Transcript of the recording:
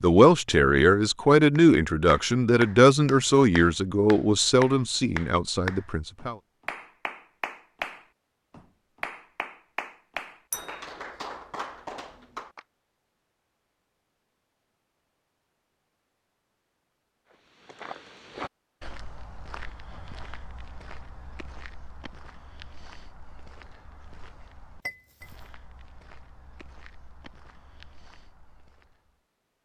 The Welsh Terrier is quite a new introduction that a dozen or so years ago was seldom seen outside the Principality.